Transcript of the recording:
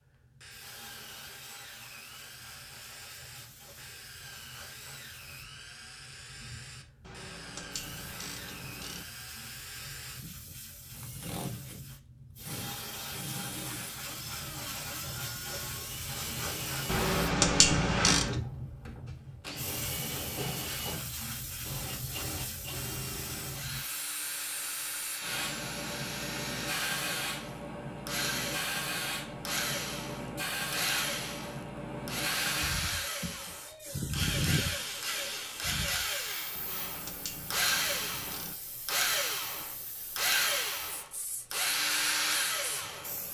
(no speech)